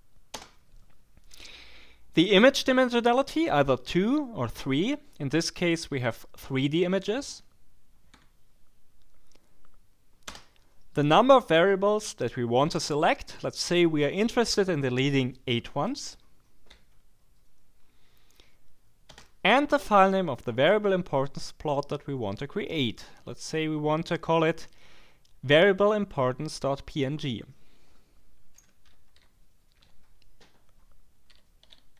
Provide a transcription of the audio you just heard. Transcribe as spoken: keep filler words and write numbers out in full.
The image dimensionality, either two or three. In this case, we have three D images. The number of variables that we want to select, let's say we are interested in deleting eight ones. And the file name of the variable importance plot that we want to create. Let's say we want to call it variable importance.png.